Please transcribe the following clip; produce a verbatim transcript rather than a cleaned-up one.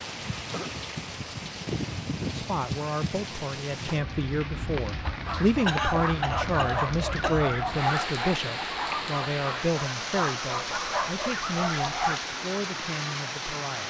spot where our boat party had camped the year before, leaving the party in charge of Mister Graves and Mister Bishop while they are building the ferry boat. I take some Indians to explore the canyon of the Paria.